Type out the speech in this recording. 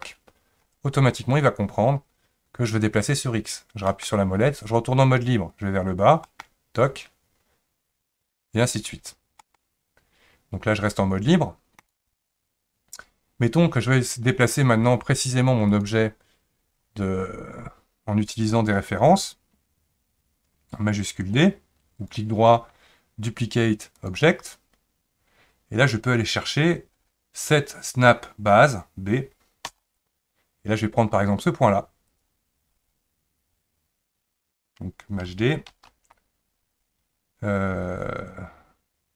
automatiquement, il va comprendre que je veux déplacer sur X. Je rappuie sur la molette, je retourne en mode libre, je vais vers le bas, toc, et ainsi de suite. Donc là, je reste en mode libre. Mettons que je vais déplacer maintenant précisément mon objet en utilisant des références, en majuscule D, ou clic droit, duplicate object. Et là, je peux aller chercher set snap base, B. Et là, je vais prendre par exemple ce point-là. Donc, maj D.